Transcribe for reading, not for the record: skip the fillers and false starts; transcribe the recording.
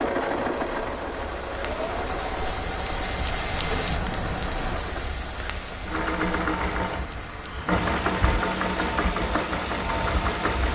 (no speech)